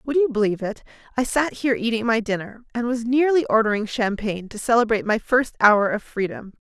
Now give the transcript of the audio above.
Would you believe it? I sat here eating my dinner and was nearly ordering champagne to celebrate my first hour of freedom.